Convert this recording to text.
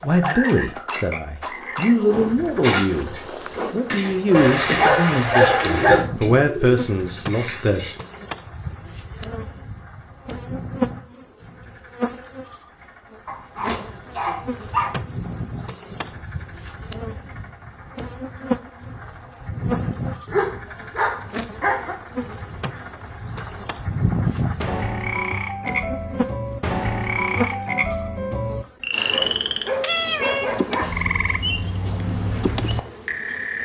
"Why, Billy," said I, "you little mortal you, what do you use such a thing as this for?" "For where persons lost their..."